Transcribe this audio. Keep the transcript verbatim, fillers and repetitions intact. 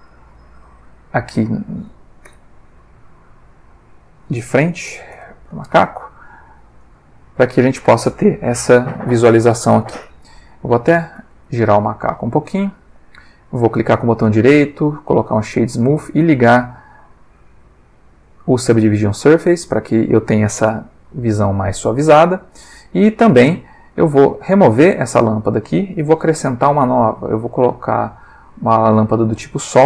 aqui de frente para o macaco, para que a gente possa ter essa visualização aqui. Eu vou até girar o macaco um pouquinho, vou clicar com o botão direito, colocar um Shade Smooth e ligar o Subdivision Surface para que eu tenha essa visão mais suavizada. E também eu vou remover essa lâmpada aqui e vou acrescentar uma nova. Eu vou colocar uma lâmpada do tipo Sol.